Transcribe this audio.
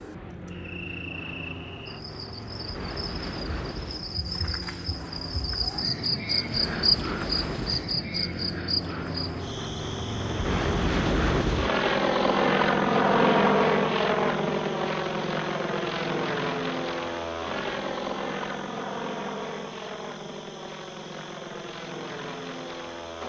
(no speech)